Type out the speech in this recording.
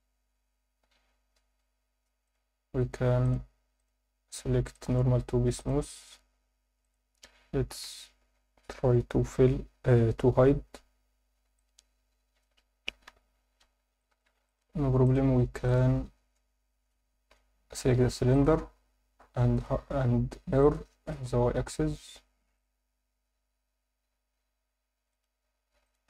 we can select normal to be smooth. Let's try to fill to hide. No problem, we can select the cylinder and mirror and the y-axis.